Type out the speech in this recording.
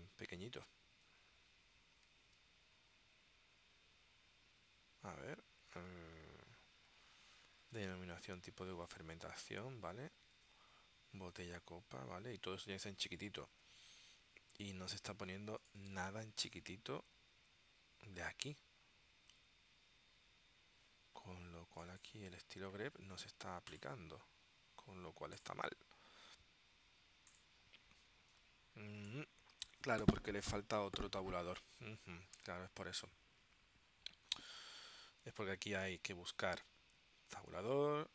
pequeñito. A ver. Denominación, tipo de uva, fermentación, ¿vale? Botella, copa, ¿vale? Y todo eso ya está en chiquitito. Y no se está poniendo nada en chiquitito de aquí. Con lo cual aquí el estilo grep no se está aplicando. Con lo cual está mal. Claro, porque le falta otro tabulador. Claro, es por eso. Es porque aquí hay que buscar tabulador,